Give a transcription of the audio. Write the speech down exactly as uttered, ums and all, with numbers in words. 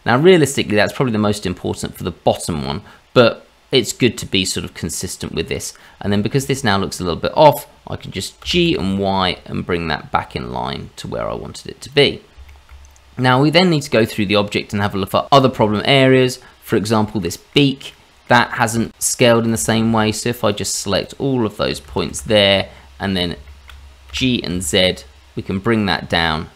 Now realistically that's probably the most important for the bottom one, but it's good to be sort of consistent with this. And then because this now looks a little bit off, I can just G and Y and bring that back in line to where I wanted it to be. Now we then need to go through the object and have a look at other problem areas. For example, this beak, that hasn't scaled in the same way. So if I just select all of those points there and then G and Z, we can bring that down